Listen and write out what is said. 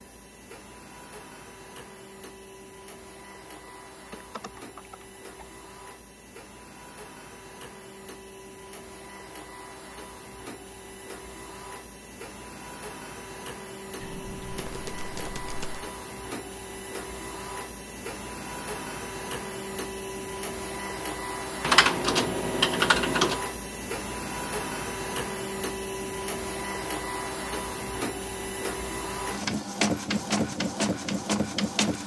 (no speech)